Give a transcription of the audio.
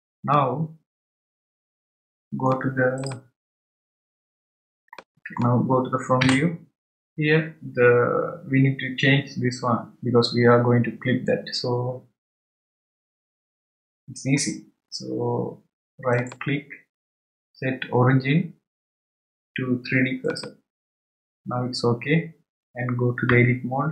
Now go to the front view. Here we need to change this one because we are going to click that, so it's easy. So right click, set origin to 3D cursor. Now it's okay, and go to the edit mode.